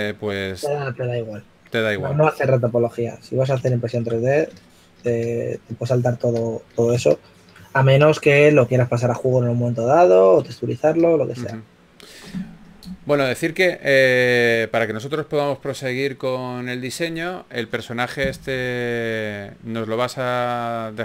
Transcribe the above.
pues... Te da igual. Te da igual. No hace retopología. Si vas a hacer impresión 3D, te puedes saltar todo eso. A menos que lo quieras pasar a juego en un momento dado, o texturizarlo, lo que sea. Bueno, decir que para que nosotros podamos proseguir con el diseño, el personaje nos lo vas a dejar